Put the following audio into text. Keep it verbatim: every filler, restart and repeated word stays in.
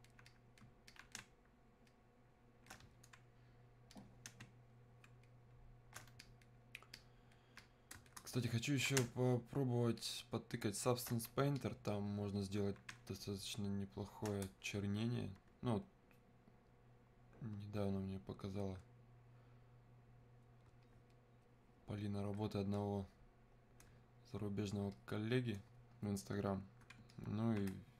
Кстати, хочу еще попробовать потыкать Substance Painter. Там можно сделать достаточно неплохое чернение. Ну, недавно мне показала Полина работы одного зарубежного коллеги в Инстаграм. Ну и